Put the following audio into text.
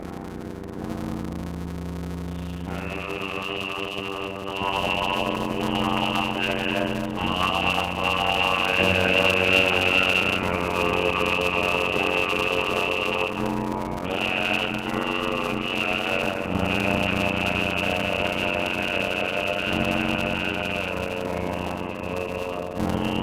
(no speech)